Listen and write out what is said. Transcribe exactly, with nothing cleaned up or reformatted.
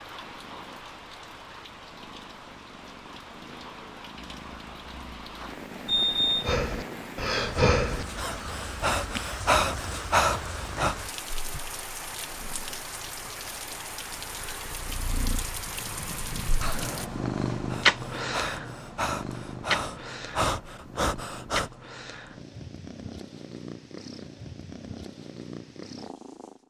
(no speech)